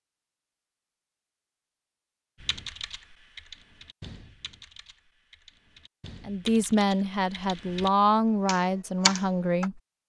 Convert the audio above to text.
And these men had had long rides and were hungry.